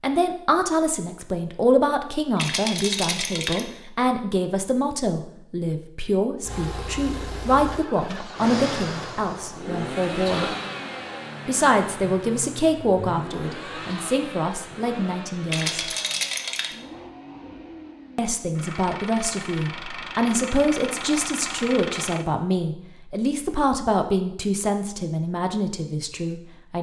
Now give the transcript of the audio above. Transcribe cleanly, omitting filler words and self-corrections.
And then Aunt Allison explained all about King Arthur and his round table and gave us the motto, live pure, speak true, right the wrong, honour the king, else wherefore born. Besides, they will give us a cakewalk afterward and sing for us like nightingales. Best things about the rest of you, and I suppose it's just as true what you said about me. At least the part about being too sensitive and imaginative is true.